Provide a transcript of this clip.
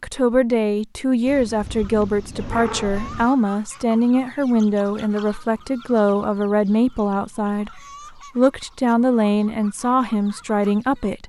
October day, 2 years after Gilbert's departure, Alma, standing at her window in the reflected glow of a red maple outside, looked down the lane and saw him striding up it.